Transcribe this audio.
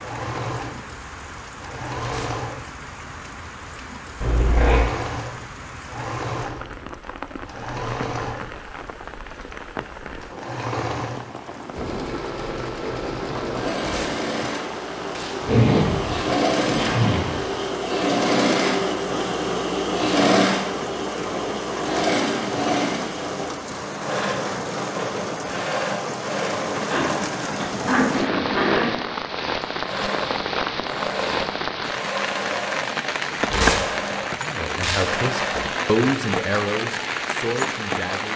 Bows and arrows, swords and daggers.